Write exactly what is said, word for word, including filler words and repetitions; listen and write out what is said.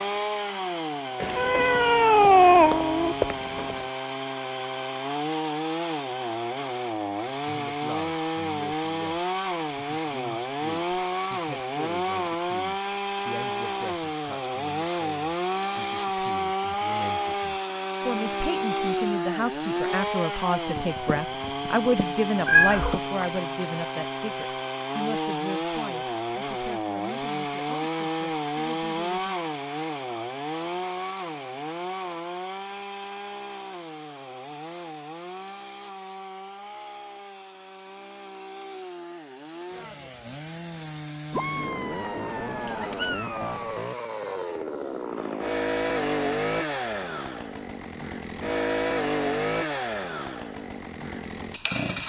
In the cloud and water, yes, but he still must breathe. His head falls over the keys. The angel of death is touched him on the shoulder. He disappears into immensity. "For Miss Peyton," continued the housekeeper, after a pause to take breath, "I would have given up life before I would have given up that secret. You must observe quiet, and prepare for a meeting with your own sister, who will be here with me."